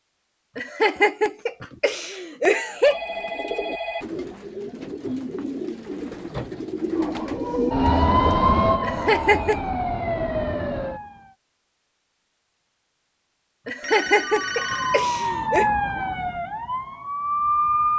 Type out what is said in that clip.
(no speech)